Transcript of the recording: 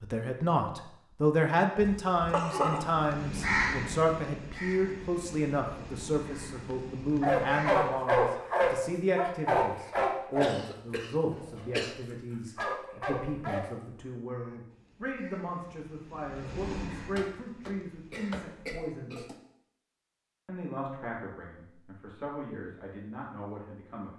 But there had not, though there had been times and times when Sarka had peered closely enough at the surface of both the moon and the Mars to see the activities, or the results of the activities of the peoples of the two worlds. Raid the monsters with fires, work and spray fruit trees with insect poisons. And they lost track of Rain, and for several years I did not know what had become of him.